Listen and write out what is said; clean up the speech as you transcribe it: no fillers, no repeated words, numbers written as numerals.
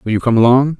Will you come along?